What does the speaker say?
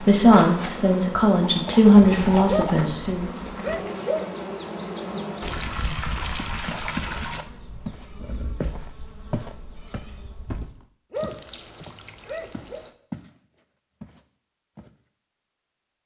Besides, there was a college of 200 philosophers who...